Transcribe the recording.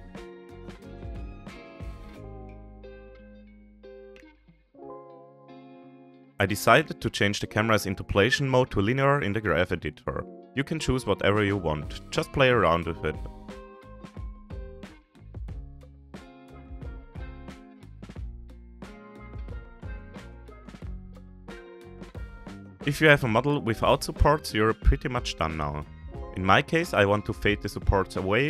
I decided to change the camera's interpolation mode to linear in the graph editor. You can choose whatever you want, just play around with it. If you have a model without supports, you're pretty much done now. In my case, I want to fade the supports away